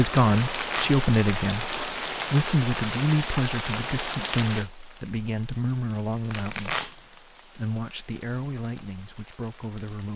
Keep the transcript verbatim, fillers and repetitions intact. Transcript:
It's gone. She opened it again, listened with a gloomy pleasure to the distant thunder that began to murmur along the mountains, then watched the arrowy lightnings which broke over the remote